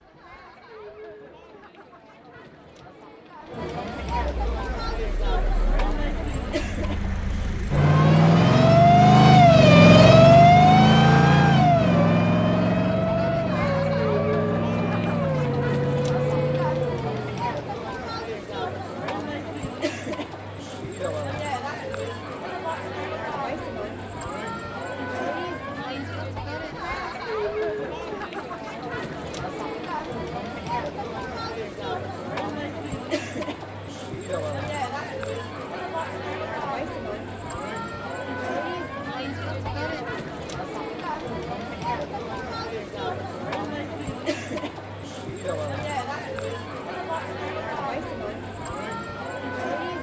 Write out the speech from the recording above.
(no speech)